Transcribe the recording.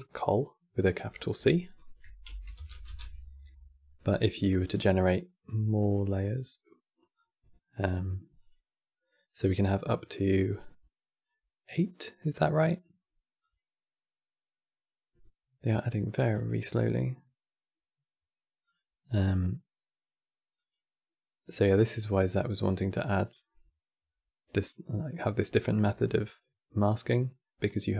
col with a capital C. But if you were to generate more layers, so we can have up to 8, is that right? They are adding very slowly. So yeah, this is why Zap was wanting to add this, have this different method of masking, because you